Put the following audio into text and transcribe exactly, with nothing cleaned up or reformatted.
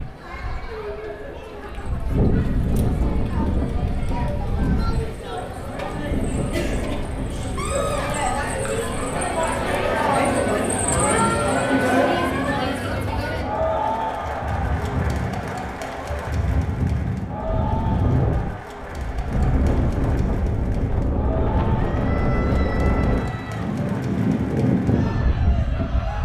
(no speech)